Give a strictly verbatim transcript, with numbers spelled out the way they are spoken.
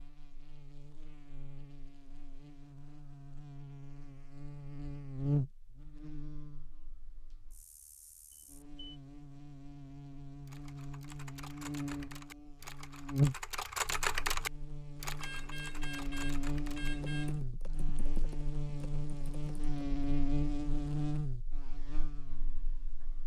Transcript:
(no speech)